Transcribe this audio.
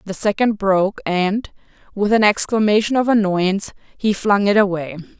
The second broke and, with an exclamation of annoyance, he flung it away.